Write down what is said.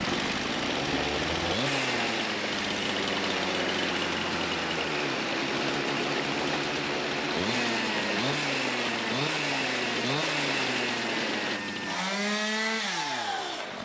(no speech)